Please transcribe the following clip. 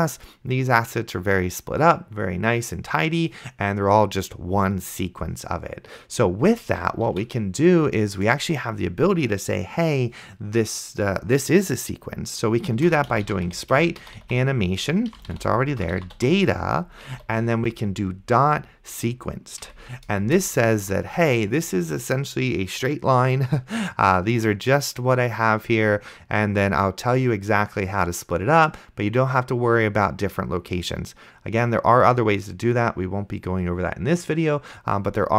These assets are very split up, very nice and tidy, and they're all just one sequence of it. So with that, what we can do is we actually have the ability to say, hey, this is a sequence. So we can do that by doing sprite animation, it's already there, data, and then we can do dot sequenced. And this says that, hey, this is essentially a straight line. These are just what I have here, and then I'll tell you exactly how to split it up, but you don't have to worry about different locations. Again, there are other ways to do that. We won't be going over that in this video, but there are